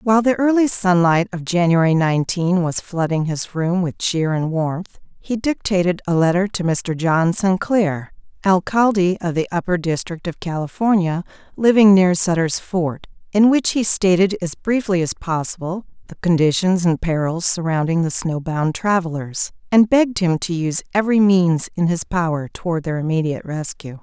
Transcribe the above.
While the early sunlight of January 19 was flooding his room with cheer and warmth, he dictated a letter to Mr. John Sinclair, alcalde of the Upper District of California, living near Sutter's Fort, in which he stated as briefly as possible the conditions and perils surrounding the snowbound travelers, and begged him to use every means in his power toward their immediate rescue.